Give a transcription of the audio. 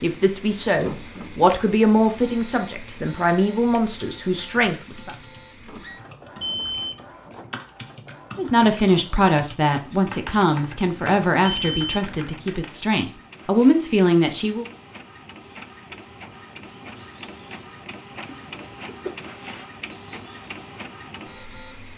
If this be so, what could be a more fitting subject than primeval monsters whose strength was such? It is not a finished product that, once it comes, can forever after be trusted to keep its strength. A woman's feeling that she will...